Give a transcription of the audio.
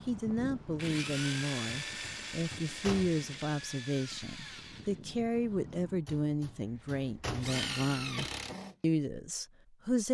He did not believe anymore, after 3 years of observation, that Carrie would ever do anything great in that line. Do this. Jose